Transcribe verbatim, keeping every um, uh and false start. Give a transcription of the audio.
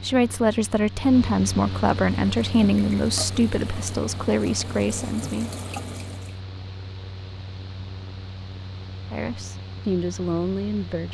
She writes letters that are ten times more clever and entertaining than those stupid epistles Clarice Gray sends me. Iris. Seemed as lonely and virgin.